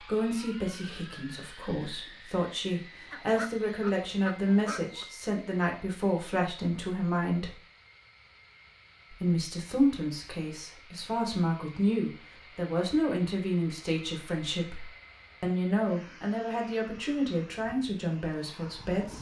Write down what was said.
Go and see Bessie Higgins, of course, thought she, as the recollection of the message sent the night before flashed into her mind. In Mr. Thornton's case, as far as Margaret knew, there was no intervening stage of friendship. And I never had the opportunity of trying Sir John Beresford's beds.